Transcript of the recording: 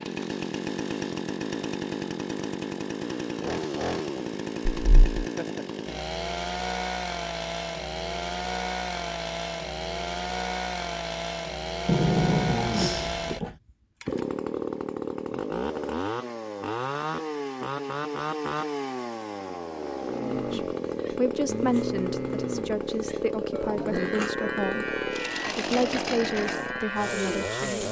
We've just mentioned that as judges of the occupied Westminster Hall, as legislators they have another choice.